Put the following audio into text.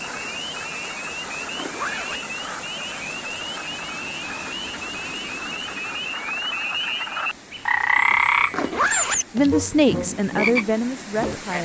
Even the snakes and other venomous reptiles